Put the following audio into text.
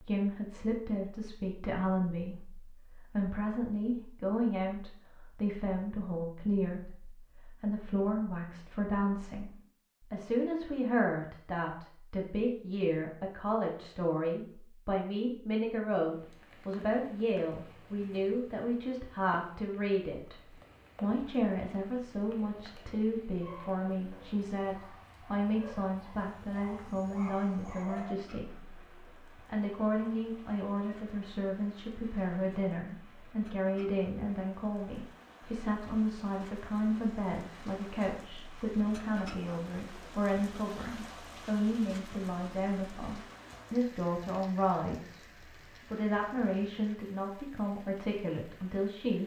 Jim had slipped out to speak to Allenby, and presently, going out, they found the hall cleared, and the floor waxed for dancing. As soon as we heard that The Big Year, a College Story by Mead Minnigerode was about Yale, we knew that we just had to read it. My chair is ever so much too big for me, she said. I made signs back that I would come and dine with Her Majesty, and accordingly I ordered that her servants should prepare her dinner, and carry it in, and then call me. She sat on the side of a kind of a bed, like a couch, with no canopy over it, or any covering, only made to lie down upon, and his daughter on rise. But his admiration did not become articulate until she,